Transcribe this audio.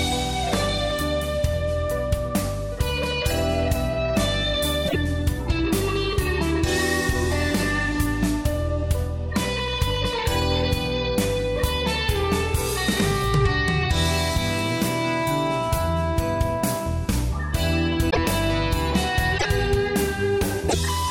(no speech)